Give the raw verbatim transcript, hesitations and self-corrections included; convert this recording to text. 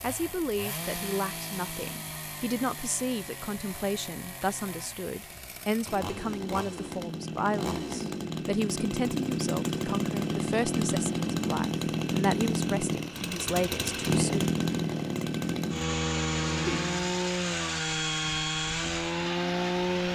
As he believed that he lacked nothing, he did not perceive that contemplation, thus understood, ends by becoming one of the forms of idleness, that he was contenting himself with conquering the first necessities of life, and that he was resting from his labours too soon.